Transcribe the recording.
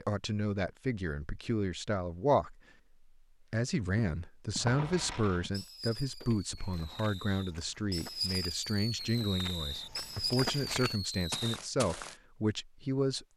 ought to know that figure and peculiar style of walk. As he ran, the sound of his spurs and of his boots upon the hard ground of the street made a strange jingling noise, a fortunate circumstance in itself, which he was